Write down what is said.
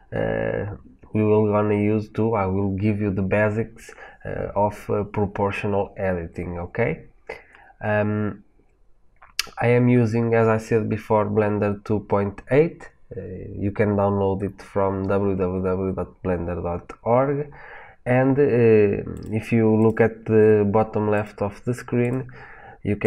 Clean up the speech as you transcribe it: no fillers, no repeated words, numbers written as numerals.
we will gonna use too. I will give you the basics of proportional editing. Okay, I am using, as I said before, Blender 2.8. You can download it from www.blender.org, and if you look at the bottom left of the screen, you can